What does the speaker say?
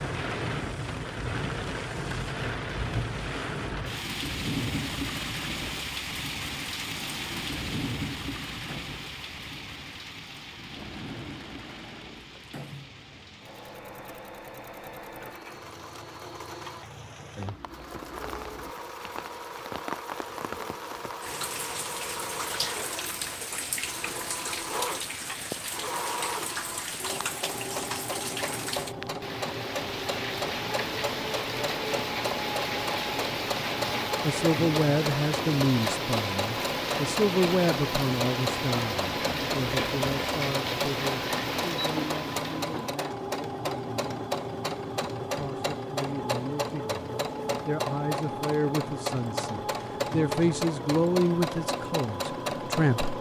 The silver web has the moon spun, the silver web upon all the sky, where the fair stars quiver, their eyes aflare with the sunset, their faces glowing with its colors, tramp